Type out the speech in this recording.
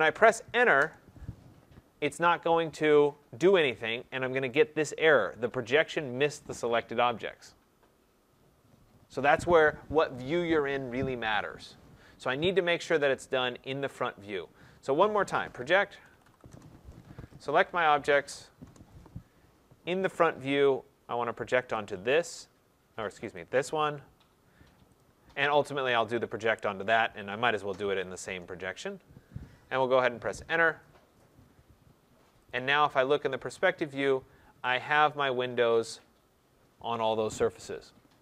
When I press enter, it's not going to do anything, and I'm going to get this error. The projection missed the selected objects. So that's where what view you're in really matters. So I need to make sure that it's done in the front view. So one more time, project, select my objects. In the front view, I want to project onto this, or excuse me, this one. And ultimately, I'll do the project onto that, and I might as well do it in the same projection. And we'll go ahead and press enter. And now if I look in the perspective view, I have my windows on all those surfaces.